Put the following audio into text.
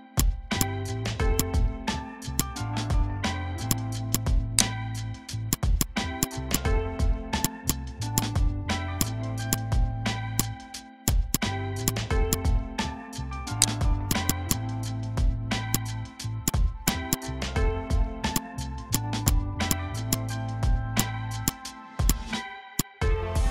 (no speech)